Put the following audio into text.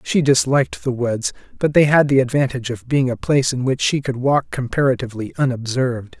She disliked the woods, but they had the advantage of being a place in which she could walk comparatively unobserved.